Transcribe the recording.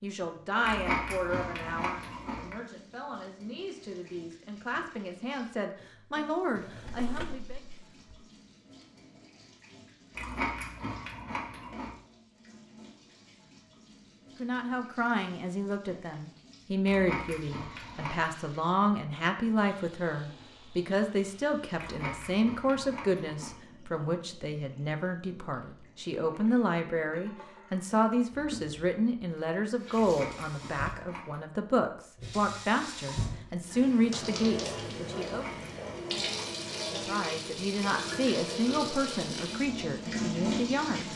You shall die in a quarter of an hour. The merchant fell on his knees to the beast, and clasping his hands said, My lord, I humbly beg you. Could not help crying as he looked at them. He married Beauty and passed a long and happy life with her, because they still kept in the same course of goodness from which they had never departed. She opened the library and saw these verses written in letters of gold on the back of one of the books. He walked faster and soon reached the gate, which he opened. Surprised that he did not see a single person or creature in the yard.